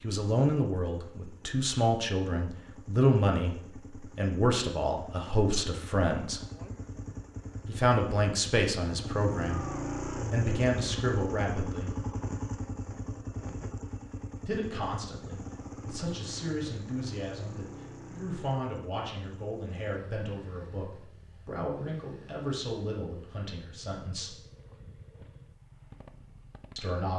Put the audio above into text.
He was alone in the world with 2 small children, little money, and worst of all, a host of friends. He found a blank space on his program and began to scribble rapidly. He did it constantly, with such a serious enthusiasm that he grew fond of watching her golden hair bent over a book, brow wrinkled ever so little at hunting her sentence. After an